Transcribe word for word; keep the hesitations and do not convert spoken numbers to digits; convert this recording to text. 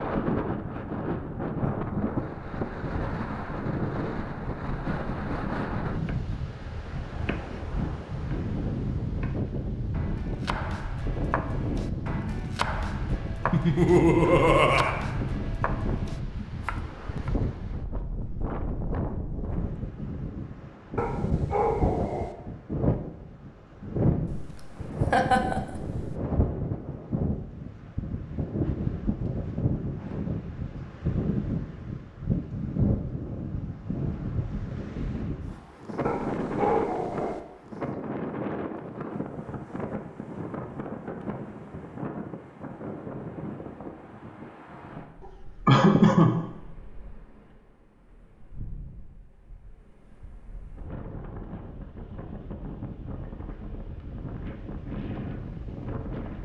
(no speech)